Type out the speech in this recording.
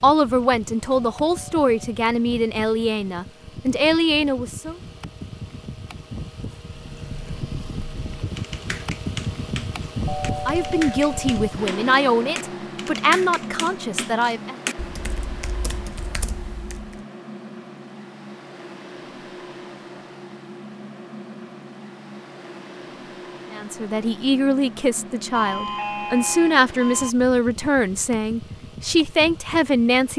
Oliver went and told the whole story to Ganymede and Aliena, and Aliena was so... I have been guilty with women, I own it, but am not conscious that I have... answer that he eagerly kissed the child, and soon after Mrs. Miller returned, saying, "She thanked heaven Nancy